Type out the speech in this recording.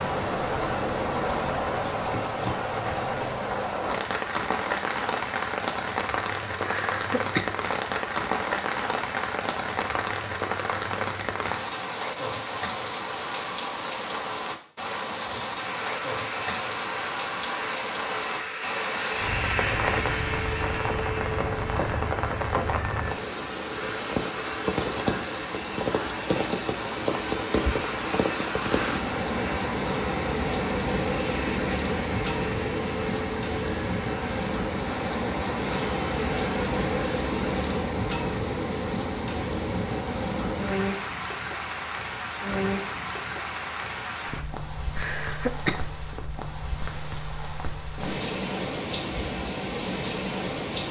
(no speech)